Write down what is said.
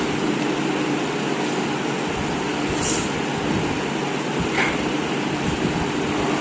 (no speech)